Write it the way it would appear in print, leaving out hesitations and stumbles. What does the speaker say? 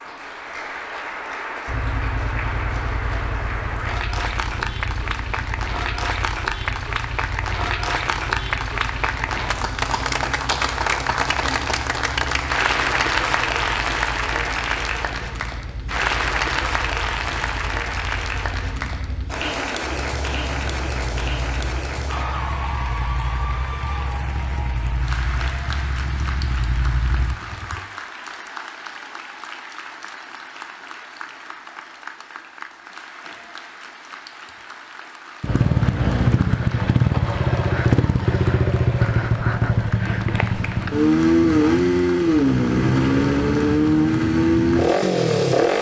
(no speech)